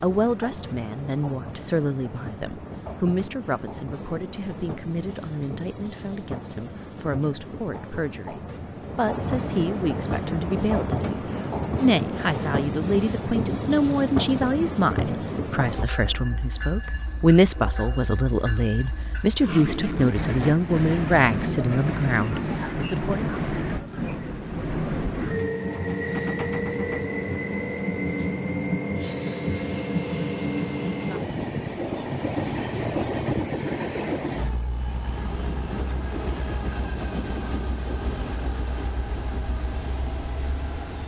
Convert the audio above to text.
A well-dressed man then walked surlily by them, whom Mr. Robinson reported to have been committed on an indictment found against him for a most horrid perjury. "But," says he, "we expect him to be bailed to-day." "Nay, I value the lady's acquaintance no more than she values mine," cries the first woman who spoke. When this bustle was a little allayed, Mr. Booth took notice of a young woman in rags sitting on the ground, and supporting her hands.